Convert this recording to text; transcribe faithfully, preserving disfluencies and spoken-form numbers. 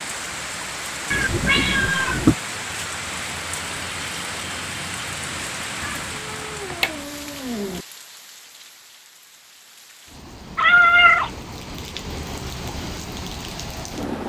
(no speech)